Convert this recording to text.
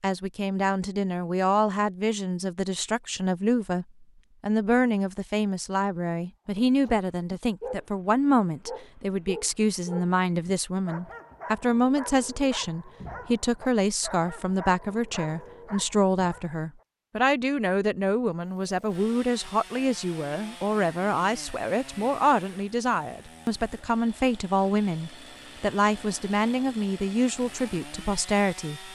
As we came down to dinner, we all had visions of the destruction of Louvre and the burning of the famous library, but he knew better than to think that for one moment there would be excuses in the mind of this woman. After a moment's hesitation, he took her lace scarf from the back of her chair and strolled after her. "But I do know that no woman was ever wooed as hotly as you were, or ever, I swear it, more ardently desired." It was but the common fate of all women, that life was demanding of me the usual tribute to posterity,